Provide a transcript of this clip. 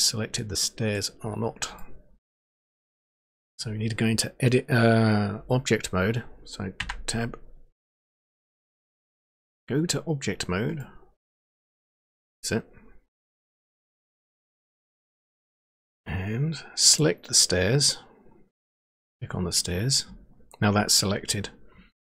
selected, the stairs are not. So we need to go into edit object mode. So tab, go to object mode. That's it. And select the stairs. Click on the stairs. Now that's selected.